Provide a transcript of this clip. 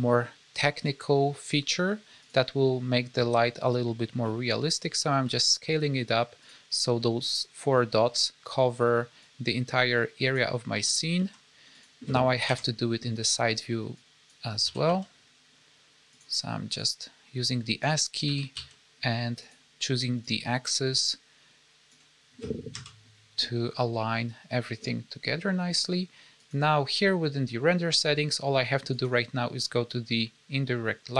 more technical feature that will make the light a little bit more realistic. So I'm just scaling it up so those 4 dots cover the entire area of my scene. Now I have to do it in the side view as well. So I'm just using the S key and choosing the axis to align everything together nicely. Now here within the render settings, all I have to do right now is go to the indirect light